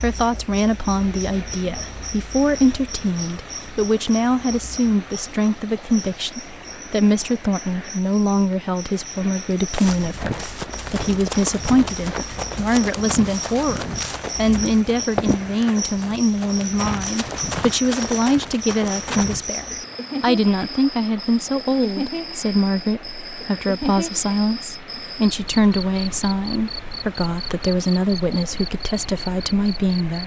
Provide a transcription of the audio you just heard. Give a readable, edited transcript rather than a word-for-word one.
Her thoughts ran upon the idea, before entertained, but which now had assumed the strength of a conviction, that Mr. Thornton no longer held his former good opinion of her, that he was disappointed in her. Margaret listened in horror, and endeavoured in vain to enlighten the woman's mind, but she was obliged to give it up in despair. "I did not think I had been so old," said Margaret, after a pause of silence, and she turned away, sighing. "Forgot that there was another witness who could testify to my being there."